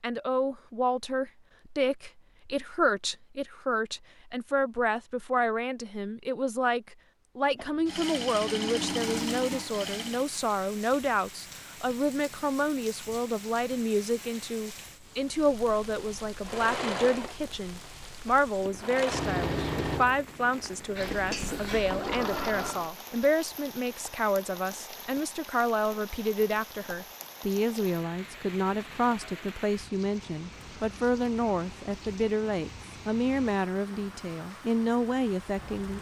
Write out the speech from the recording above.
And oh, Walter, Dick, it hurt, and for a breath before I ran to him, it was like coming from a world in which there was no disorder, no sorrow, no doubts, a rhythmic, harmonious world of light and music into a world that was like a black and dirty kitchen. Marvel was very stylish, with 5 flounces to her dress, a veil, and a parasol. Embarrassment makes cowards of us, and Mr. Carlyle repeated it after her. The Israelites could not have crossed at the place you mention, but further north at the Bitter Lakes, a mere matter of detail, in no way affecting